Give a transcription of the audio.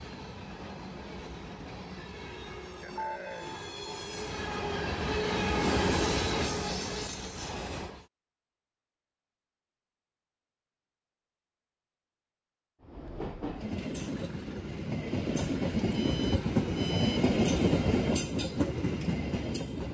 (no speech)